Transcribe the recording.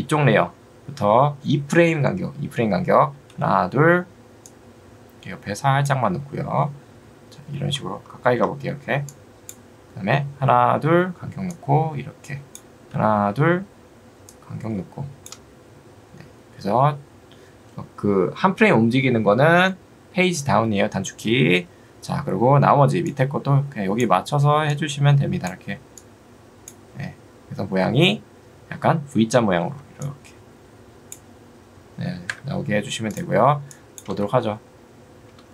이쪽 레이어부터 2프레임 간격 하나 둘 옆에 살짝만 놓고요. 자, 이런 식으로 가까이 가볼게요. 이렇게 그 다음에 하나 둘 간격 놓고 이렇게 하나 둘 간격 놓고 네, 그래서 그 한 프레임 움직이는 거는 페이지 다운이에요. 단축키. 자 그리고 나머지 밑에 것도 그냥 여기 맞춰서 해주시면 됩니다. 이렇게 네, 그래서 모양이 약간 V자 모양으로 이렇게 네, 나오게 해주시면 되고요. 보도록 하죠.